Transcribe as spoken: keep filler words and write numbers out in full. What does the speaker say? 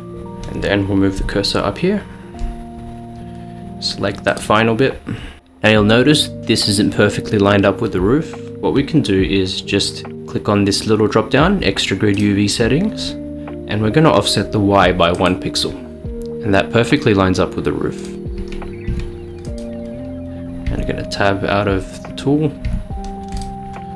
And then we'll move the cursor up here. Select that final bit. And you'll notice this isn't perfectly lined up with the roof. What we can do is just click on this little drop down, extra grid U V settings, and we're going to offset the Y by one pixel. And that perfectly lines up with the roof. And I'm going to tab out of the tool.